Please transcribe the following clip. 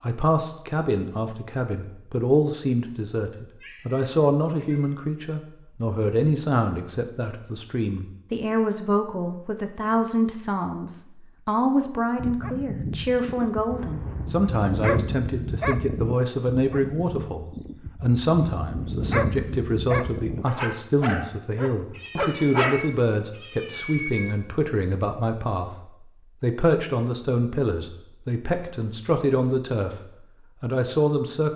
I passed cabin after cabin, but all seemed deserted, and I saw not a human creature, nor heard any sound except that of the stream. The air was vocal with 1,000 songs. All was bright and clear, cheerful and golden. Sometimes I was tempted to think it the voice of a neighbouring waterfall, and sometimes the subjective result of the utter stillness of the hill. A multitude of little birds kept sweeping and twittering about my path. They perched on the stone pillars, they pecked and strutted on the turf, and I saw them circle